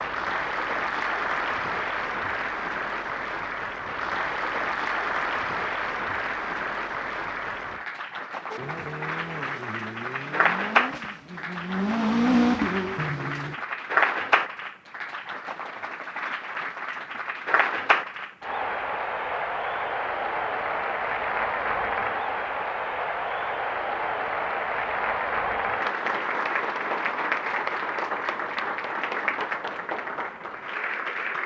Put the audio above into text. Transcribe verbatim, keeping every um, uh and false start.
(no speech)